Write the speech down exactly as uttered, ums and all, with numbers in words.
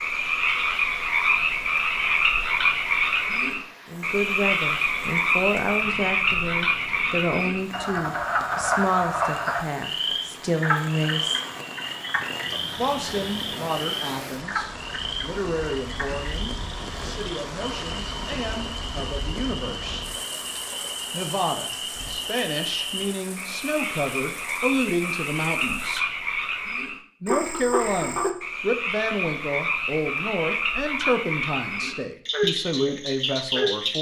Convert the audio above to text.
Good weather, and four hours afterward, there were only two, the smallest of the pack, still in the race. Boston, modern Athens, literary emporium, city of notions, and hub of the universe. Nevada, Spanish meaning snow-covered, alluding to the mountains. North Carolina, Rip Van Winkle, Old North, and Turpentine State, who salute a vessel or